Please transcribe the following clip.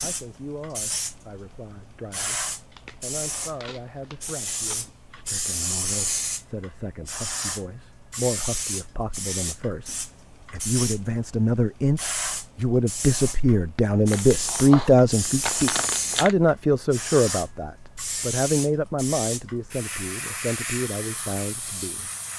I think you are, I replied dryly, and I'm sorry I had to thrash you. Frickin' Mortal, said a second husky voice, more husky if possible than the first. If you had advanced another inch, you would have disappeared down an abyss 3,000 feet deep. I did not feel so sure about that, but having made up my mind to be a centipede I was bound to be.